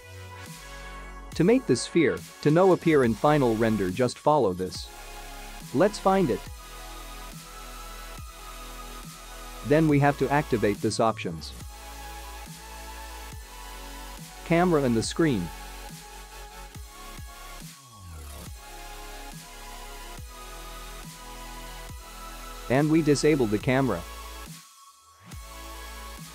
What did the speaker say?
To make the sphere to no appear in final render, just follow this. Let's find it. Then we have to activate this options. Camera and the screen. And we disable the camera.